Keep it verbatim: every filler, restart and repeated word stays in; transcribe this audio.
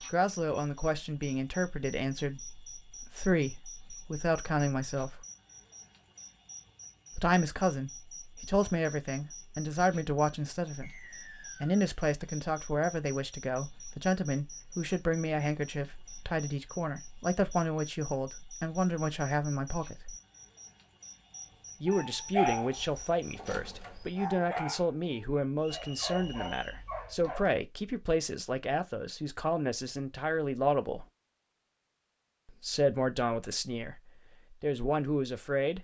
Groslow, on the question being interpreted, answered, "Three, without counting myself. But I am his cousin. He told me everything, and desired me to watch instead of him, and in his place to conduct wherever they wished to go, the gentleman who should bring me a handkerchief tied at each corner, like that one which you hold, and one which I have in my pocket." "You are disputing which shall fight me first, but you do not consult me who am most concerned in the matter. So pray, keep your places, like Athos, whose calmness is entirely laudable," said Mordaunt with a sneer. "There's one who is afraid,